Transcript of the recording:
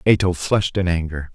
Ato flushed in anger.